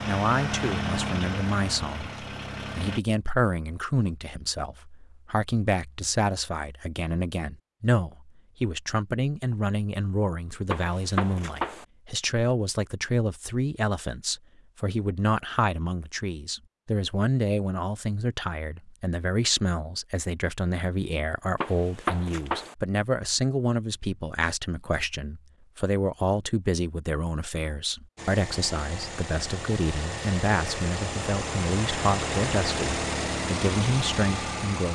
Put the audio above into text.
Now I, too, must remember my song." And he began purring and crooning to himself, harking back dissatisfied again and again. No, he was trumpeting and running and roaring through the valleys in the moonlight. His trail was like the trail of 3 elephants, for he would not hide among the trees. There is one day when all things are tired, and the very smells, as they drift on the heavy air, are old and used. But never a single one of his people asked him a question, for they were all too busy with their own affairs. Hard exercise, the best of good eating, and baths whenever he felt in the least hot or dusty, had given him strength and growth.